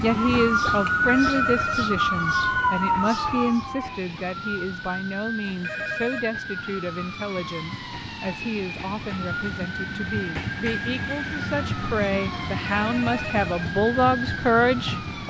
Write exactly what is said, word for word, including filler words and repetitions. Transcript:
Yet he is of friendly disposition, and it must be insisted that he is by no means so destitute of intelligence as he is often represented to be. To be equal to such prey the Hound must have a Bulldog's courage,